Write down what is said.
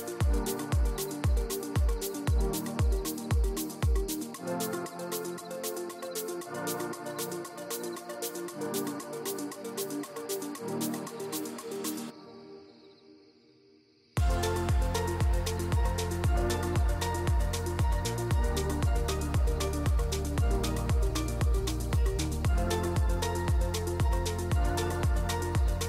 (no speech)